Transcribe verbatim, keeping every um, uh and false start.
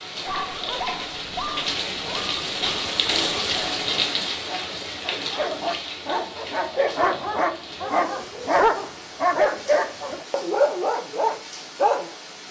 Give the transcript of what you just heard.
(no speech)